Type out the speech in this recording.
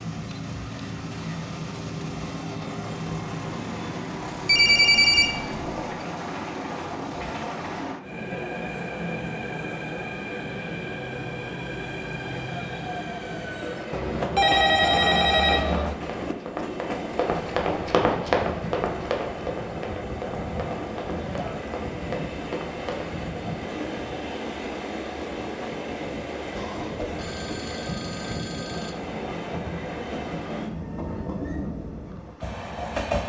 (no speech)